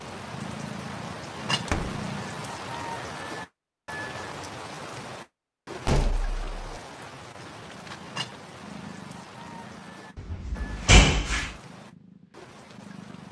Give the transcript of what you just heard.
(no speech)